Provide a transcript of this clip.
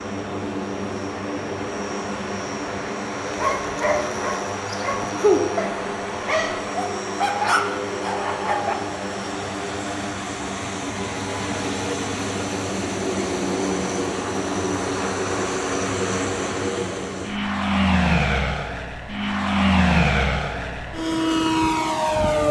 (no speech)